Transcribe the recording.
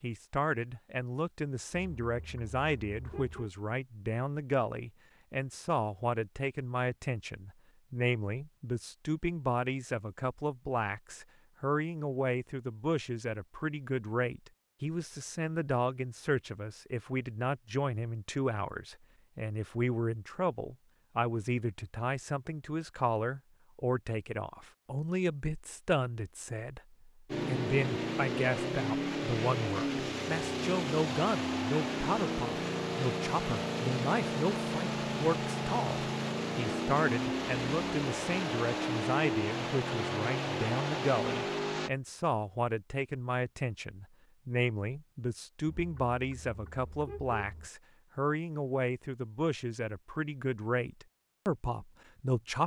He started and looked in the same direction as I did, which was right down the gully, and saw what had taken my attention, namely, the stooping bodies of a couple of blacks hurrying away through the bushes at a pretty good rate. He was to send the dog in search of us if we did not join him in 2 hours, and if we were in trouble, I was either to tie something to his collar or take it off. "Only a bit stunned," it said. And then I gasped out the one word. "Mass Joe, no gun, no powder pop, no chopper, no knife, no fight, works tall." He started and looked in the same direction as I did, which was right down the gully, and saw what had taken my attention, namely, the stooping bodies of a couple of blacks hurrying away through the bushes at a pretty good rate. "Powder pop, no chopper."